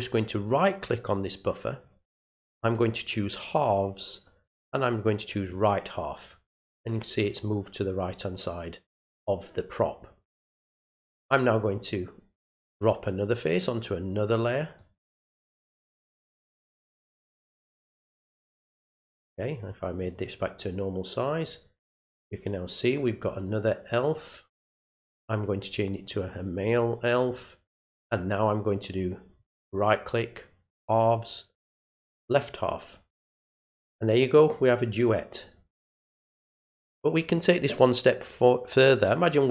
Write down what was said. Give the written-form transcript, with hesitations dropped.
just going to right click on this buffer. I'm going to choose halves and I'm going to choose right half. And you can see it's moved to the right hand side of the prop. I'm now going to drop another face onto another layer. Okay, if I made this back to a normal size, you can now see we've got another elf. I'm going to change it to a male elf. And now I'm going to do right click, halves, left half. And there you go, we have a duet. But we can take this one step further. Imagine